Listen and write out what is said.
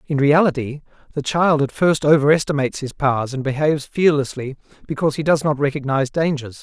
In reality, the child at first overestimates his powers and behaves fearlessly because he does not recognize dangers.